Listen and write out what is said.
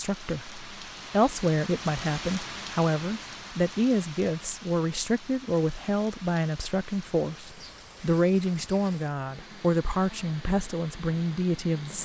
instructor. Elsewhere it might happen, however, that Ea's gifts were restricted or withheld by an obstructing force, the raging storm god, or the parching, pestilence-bringing deity of the